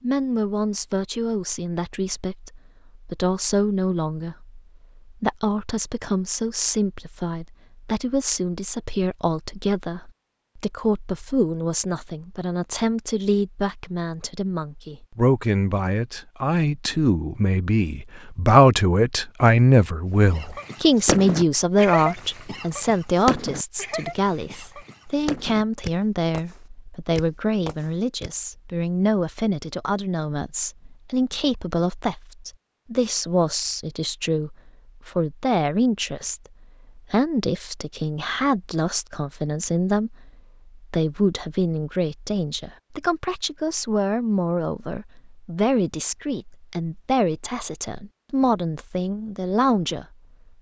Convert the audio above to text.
Men were once virtuosi in that respect, but are so no longer. The art has become so simplified that it will soon disappear altogether. The court buffoon was nothing but an attempt to lead back man to the monkey. Broken by it, I too may be. Bow to it, I never will. Kings made use of their art and sent the artists to the galleys. They encamped here and there, but they were grave and religious, bearing no affinity to other nomads, and incapable of theft. This was, it is true, for their interest, and if the king had lost confidence in them, they would have been in great danger. The Comprachicos were, moreover, very discreet and very taciturn. The modern thing, the lounger,